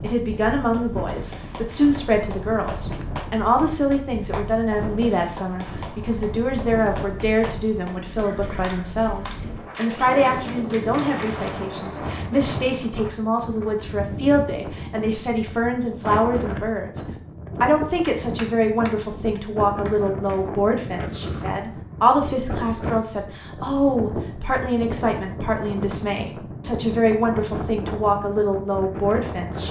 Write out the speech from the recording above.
It had begun among the boys, but soon spread to the girls, and all the silly things that were done in Avonlea that summer, because the doers thereof were dared to do them, would fill a book by themselves. And the Friday afternoons they don't have recitations. Miss Stacy takes them all to the woods for a field day, and they study ferns and flowers and birds. I don't think it's such a very wonderful thing to walk a little low board fence, she said. All the 5th class girls said, "Oh," partly in excitement, partly in dismay. Such a very wonderful thing to walk a little low board fence,